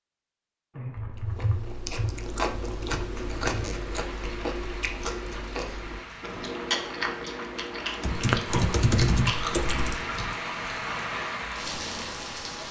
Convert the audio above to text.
(no speech)